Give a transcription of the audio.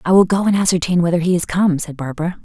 "I will go and ascertain whether he has come," said Barbara.